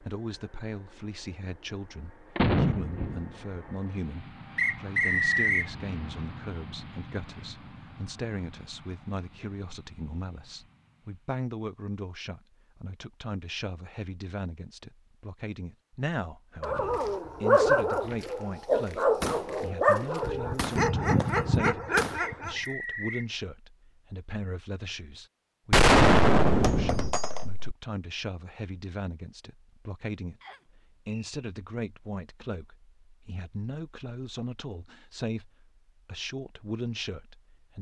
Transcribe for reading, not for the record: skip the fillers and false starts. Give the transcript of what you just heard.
and always the pale, fleecy-haired children, human and furred non-human, played their mysterious games on the curbs and gutters, and staring at us with neither curiosity nor malice. We banged the workroom door shut, and I took time to shove a heavy divan against it, blockading it. Now, however, instead of the great white cloak, he had no clothes at all, save a short woolen shirt and a pair of leather shoes. We banged the door shut, and I took time to shove a heavy divan against it, blockading it. Instead of the great white cloak, he had no clothes on at all, save a short woolen shirt